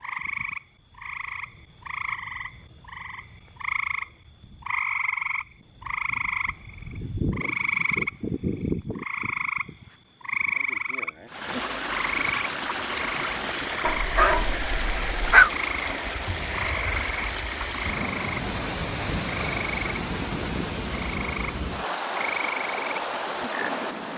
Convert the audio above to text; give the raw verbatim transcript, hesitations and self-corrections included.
(no speech)